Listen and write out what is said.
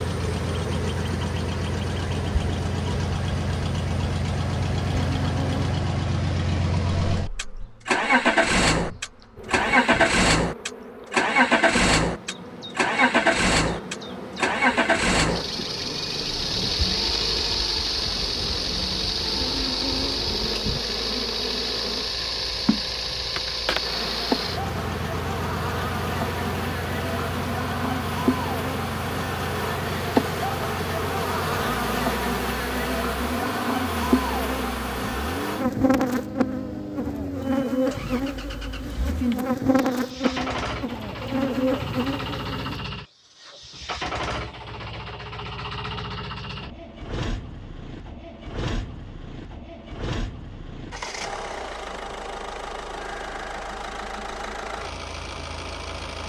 (no speech)